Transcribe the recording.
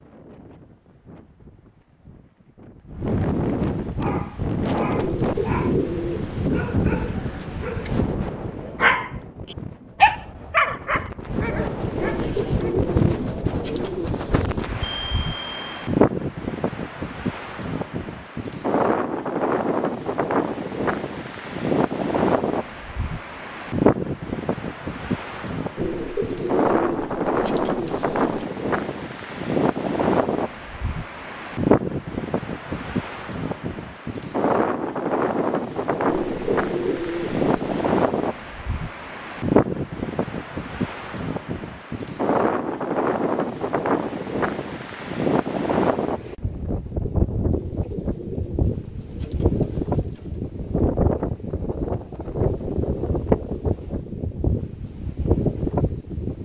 (no speech)